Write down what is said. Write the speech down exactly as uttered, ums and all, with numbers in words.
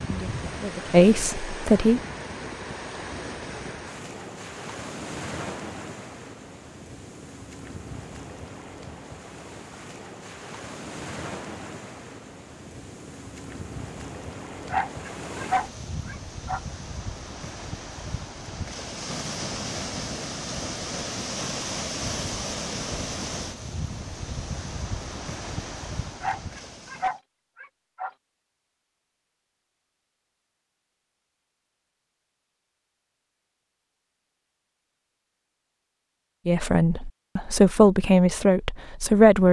"If that were the case," said he, "Dear friend," so full became his throat, so red were